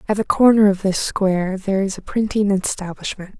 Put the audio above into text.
At the corner of this square, there is a printing establishment.